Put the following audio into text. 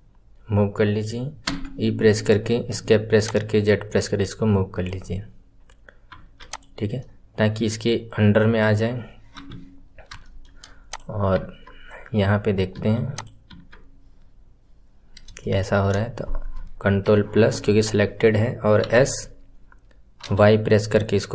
Move कर लीजिए। ई press करके, एस्केप प्रेस करके, जेड प्रेस करके इसको मूव कर लीजिए, ठीक है, ताकि इसके अंडर में आ जाए। और यहाँ पे देखते हैं कि ऐसा हो रहा है, तो कंट्रोल प्लस क्योंकि सिलेक्टेड है और एस वाई प्रेस करके इसको